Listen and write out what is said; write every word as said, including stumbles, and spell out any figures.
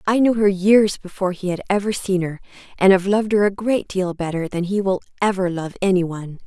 I knew her years before he had ever seen her, and have loved her a great deal better than he will ever love anyone.